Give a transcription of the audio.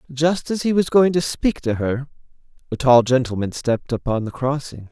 Just as he was going to speak to her, a tall gentleman stepped upon the crossing.